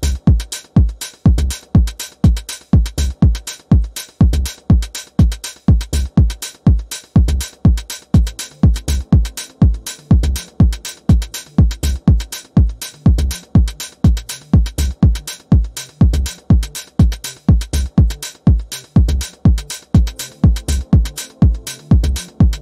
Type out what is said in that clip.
(no speech)